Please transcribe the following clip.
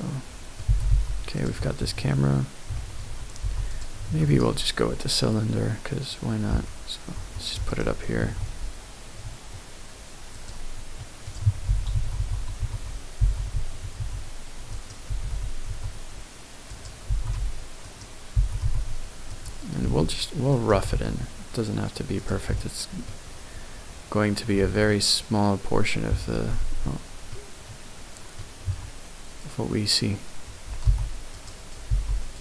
Okay, we've got this camera. Maybe we'll just go with the cylinder, because why not? So let's just put it up here. And we'll rough it in. It doesn't have to be perfect. It's going to be a very small portion of what we see.